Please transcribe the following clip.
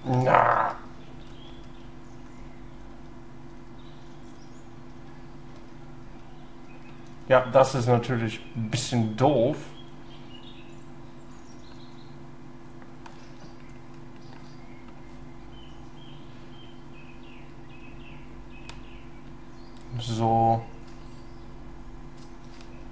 Nah. Ja, das ist natürlich ein bisschen doof. So.